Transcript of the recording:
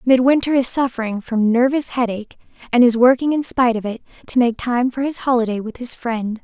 Midwinter is suffering from nervous headache and is working in spite of it to make time for his holiday with his friend.